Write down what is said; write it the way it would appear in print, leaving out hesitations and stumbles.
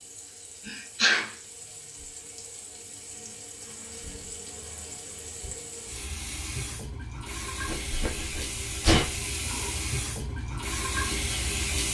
(no speech)